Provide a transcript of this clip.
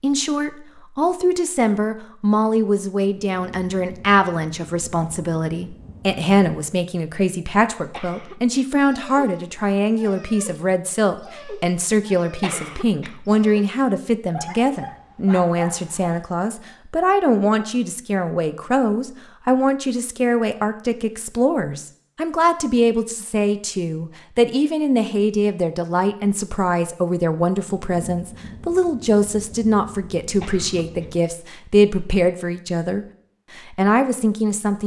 In short, all through December, Molly was weighed down under an avalanche of responsibility. Aunt Hannah was making a crazy patchwork quilt, and she frowned hard at a triangular piece of red silk and circular piece of pink, wondering how to fit them together. "No," answered Santa Claus, "but I don't want you to scare away crows. I want you to scare away Arctic explorers." I'm glad to be able to say, too, that even in the heyday of their delight and surprise over their wonderful presents, the little Josephs did not forget to appreciate the gifts they had prepared for each other. And I was thinking of something